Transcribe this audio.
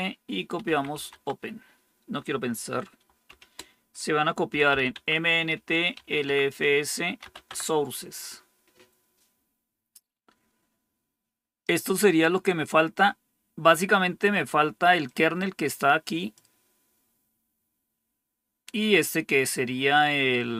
y copiamos Open. No quiero pensar. Se van a copiar en MNT LFS Sources. Esto sería lo que me falta. Básicamente me falta el kernel que está aquí. Y este que sería el